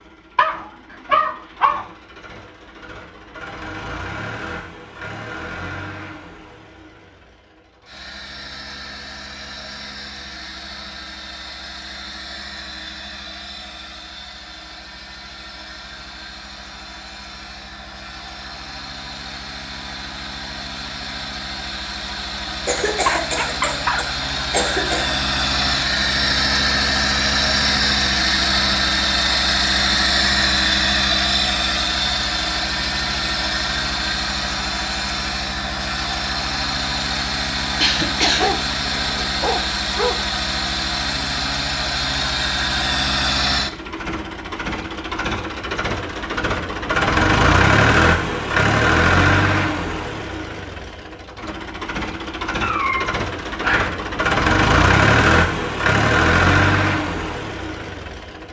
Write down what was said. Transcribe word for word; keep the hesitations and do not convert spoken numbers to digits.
(no speech)